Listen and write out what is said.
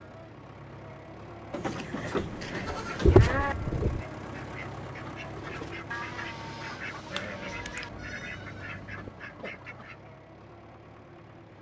(no speech)